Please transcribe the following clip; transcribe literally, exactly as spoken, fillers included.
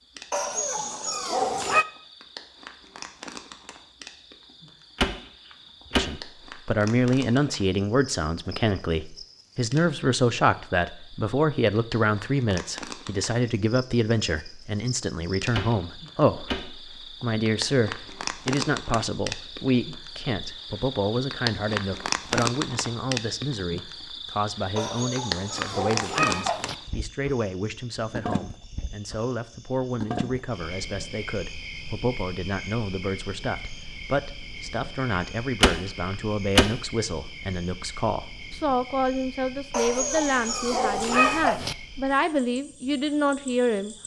but are merely enunciating word sounds mechanically. His nerves were so shocked that, before he had looked around three minutes, he decided to give up the adventure and instantly return home. Oh, my dear sir, it is not possible. We can't. Popopo was a kind-hearted Nook, but on witnessing all this misery, caused by his own ignorance of the ways of things, he straightway wished himself at home, and so left the poor women to recover as best they could. Popopo did not know the birds were stuffed, but, stuffed or not, every bird is bound to obey a Nook's whistle and a Nook's call. Saw called himself the slave of the lamps you had in your hand, but I believe you did not hear him.